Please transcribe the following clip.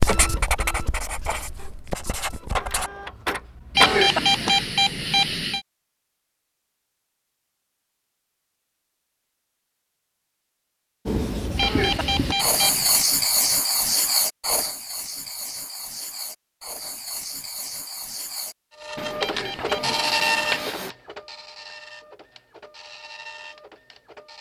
(no speech)